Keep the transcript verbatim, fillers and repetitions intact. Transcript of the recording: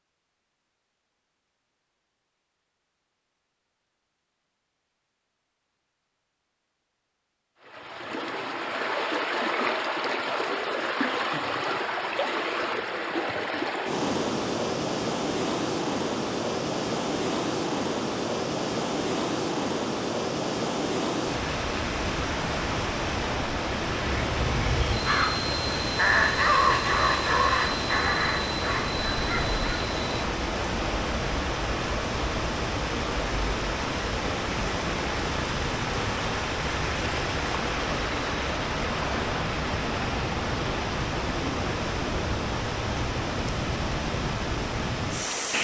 (no speech)